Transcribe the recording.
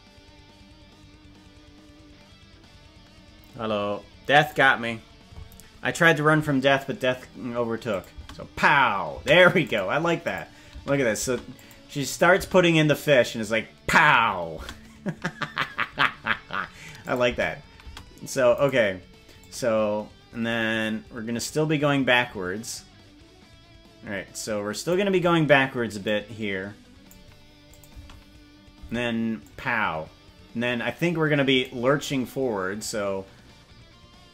Hello. Death got me. I tried to run from death, but death overtook. So, pow! There we go. I like that. Look at this. So, she starts putting in the fish, and it's like, pow! I like that. So, okay. So, and then we're going to still be going backwards. Alright, so we're still going to be going backwards a bit here. And then, pow. And then I think we're going to be lurching forward, so...